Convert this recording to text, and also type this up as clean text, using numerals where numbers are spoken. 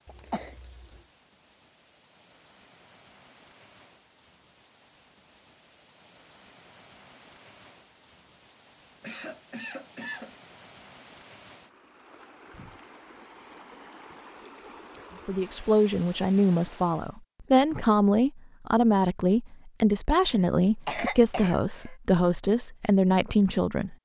For the explosion which I knew must follow. Then calmly, automatically, and dispassionately, he kissed the host, the hostess, and their 19 children.